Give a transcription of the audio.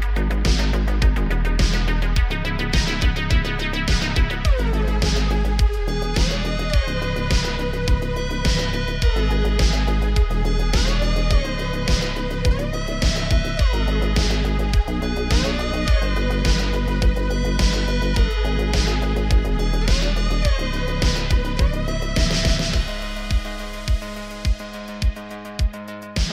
(no speech)